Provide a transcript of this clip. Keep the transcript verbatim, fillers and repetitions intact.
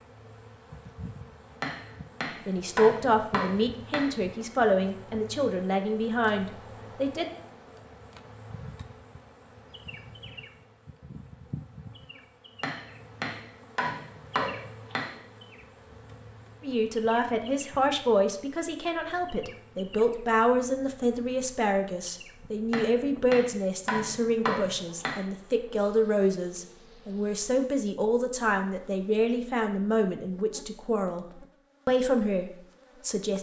Then he stalked off with the meek hen turkeys following and the children lagging behind. They did for you to laugh at his harsh voice, because he cannot help it. They built bowers in the feathery asparagus. They knew every bird's nest in the syringa bushes and the thick guelder roses, and were so busy all the time that they rarely found a moment in which to quarrel. "Away from her," suggested